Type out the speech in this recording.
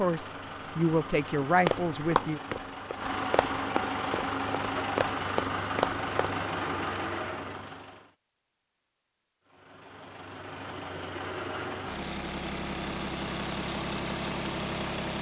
course, you will take your rifles with you.